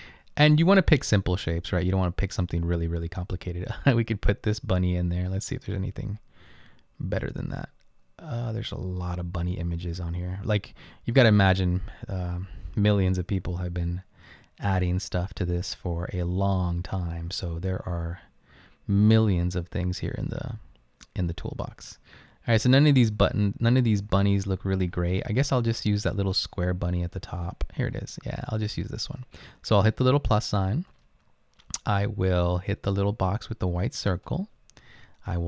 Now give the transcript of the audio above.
And you want to pick simple shapes, right? You don't want to pick something really, really complicated. We could put this bunny in there. Let's see if there's anything better than that. There's a lot of bunny images on here. Like, you've got to imagine millions of people have been adding stuff to this for a long time. So there are millions of things here in the toolbox. All right, so none of these bunnies look really great. I guess I'll just use that little square bunny at the top. Here it is. Yeah, I'll just use this one. So I'll hit the little plus sign. I will hit the little box with the white circle. I will